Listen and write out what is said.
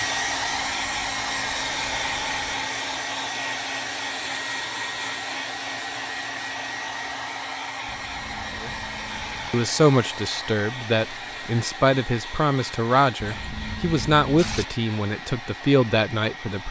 He was so much disturbed that, in spite of his promise to Roger, he was not with the team when it took the field that night for the